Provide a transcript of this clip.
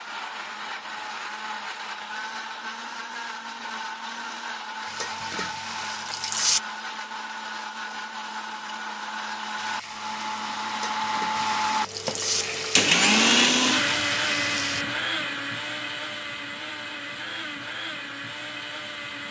(no speech)